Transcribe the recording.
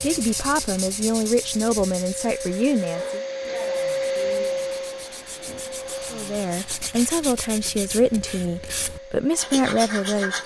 Higby Popham is the only rich nobleman in sight for you, Nancy. Still there, and several times she has written to me, but Miss Grant read her letters